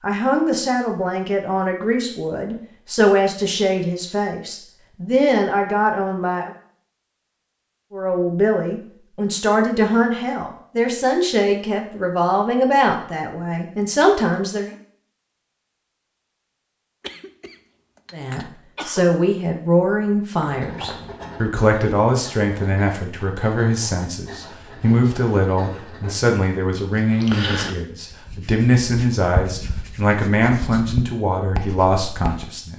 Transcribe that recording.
I hung the saddle blanket on a greasewood so as to shade his face. Then I got on my poor old Billy and started to hunt hell. Their sunshade kept revolving about that way, and sometimes their that, so we had roaring fires. Drew collected all his strength in an effort to recover his senses. He moved a little, and suddenly there was a ringing in his ears, a dimness in his eyes, and like a man plunged into water, he lost consciousness.